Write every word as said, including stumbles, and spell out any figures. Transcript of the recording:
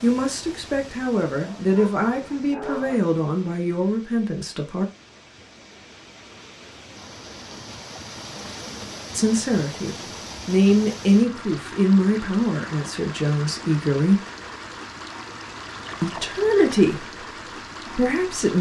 You must expect, however, that if I can be prevailed on by your repentance to part sincerity, name any proof in my power, answered Jones eagerly. Eternity! Perhaps it